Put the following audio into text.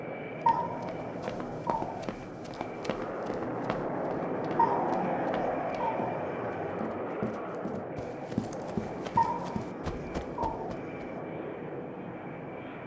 (no speech)